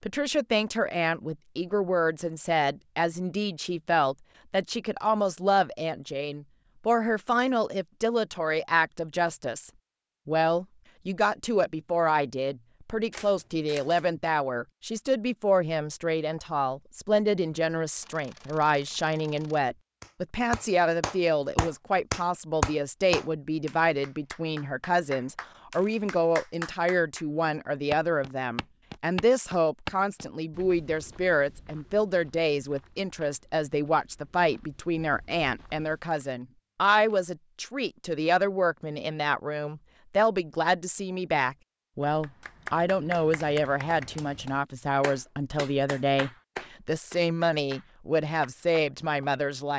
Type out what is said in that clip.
Patricia thanked her aunt with eager words and said, as indeed she felt, that she could almost love Aunt Jane for her final, if dilatory, act of justice. "Well, you got to it before I did, pretty close to the 11th hour." She stood before him, straight and tall, splendid in generous strength, her eyes shining and wet. With Patsy out of the field, it was quite possible the estate would be divided between her cousins, or even go entire to one or the other of them. And this hope constantly buoyed their spirits and filled their days with interest as they watched the fight between their aunt and their cousin. I was a treat to the other workmen in that room. They'll be glad to see me back. Well, I don't know as I ever had too much in office hours until the other day. The same money would have saved my mother's life.